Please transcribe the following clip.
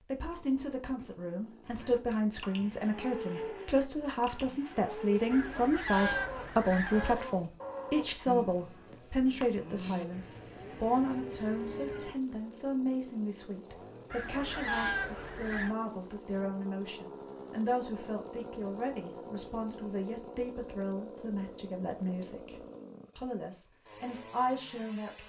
They passed into the concert room and stood behind screens and a curtain, close to the half-dozen steps leading from the side up onto the platform. Each syllable penetrated the silence, born on a tone so tender and so amazingly sweet, that casual hearts stood still and marveled at their own emotion, and those who felt deeply already responded with a yet deeper thrill to the magic of that music. Colorless, and his eyes shone out